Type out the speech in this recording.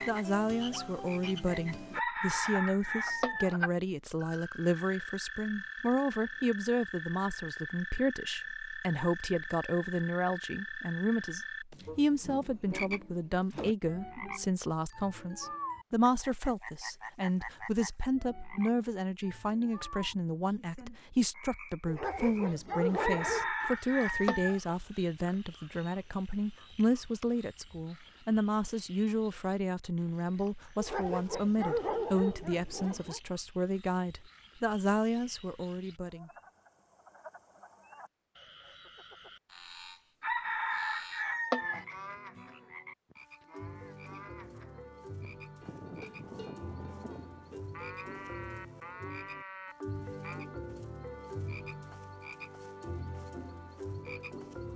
The azaleas were already budding, the ceanothus getting ready its lilac livery for spring. Moreover, he observed that the master was looking peartish, and hoped he had got over the neuralgia and rheumatism. He himself had been troubled with a dumb ague since last conference. The master felt this, and, with his pent-up, nervous energy finding expression in the one act, he struck the brute full in his grinning face. For 2 or 3 days after the advent of the dramatic company, Mliss was late at school, and the master's usual Friday afternoon ramble was for once omitted, owing to the absence of his trustworthy guide. The azaleas were already budding.